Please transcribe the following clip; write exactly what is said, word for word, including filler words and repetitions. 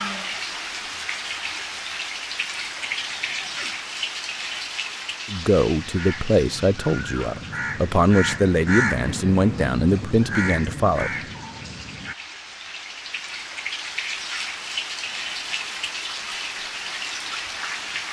Go to the place I told you of. Upon which the lady advanced and went down, and the prince began to follow.